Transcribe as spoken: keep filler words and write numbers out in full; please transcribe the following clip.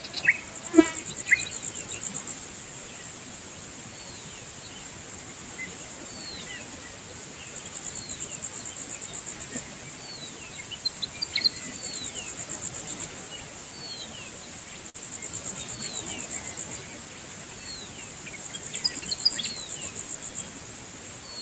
(no speech)